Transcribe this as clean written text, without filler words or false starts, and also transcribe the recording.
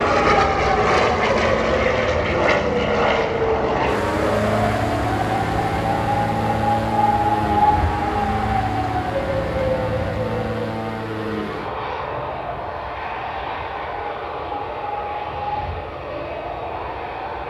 (no speech)